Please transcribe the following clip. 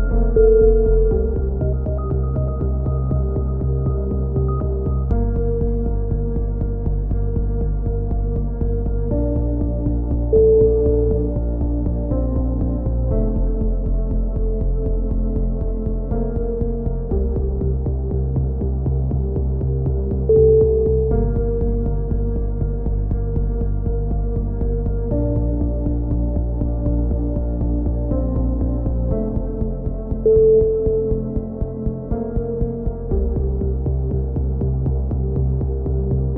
(no speech)